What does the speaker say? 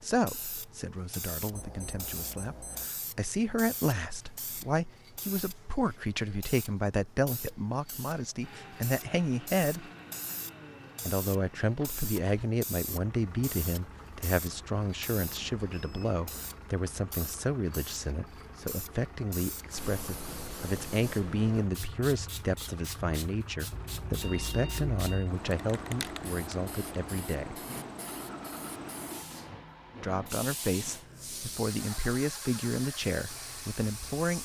"So," said Rosa Dartle with a contemptuous laugh, "I see her at last. Why, he was a poor creature to be taken by that delicate mock modesty and that hanging head." And although I trembled for the agony it might one day be to him to have his strong assurance shivered at a blow, there was something so religious in it, so affectingly expressive of its anchor being in the purest depths of his fine nature, that the respect and honor in which I held him were exalted every day. Dropped on her face before the imperious figure in the chair, with an imploring